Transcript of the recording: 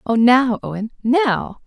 Oh, now, Owen, now!